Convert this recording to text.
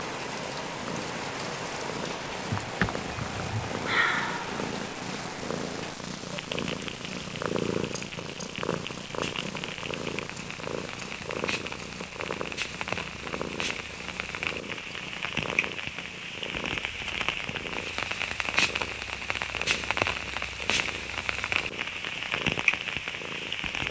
(no speech)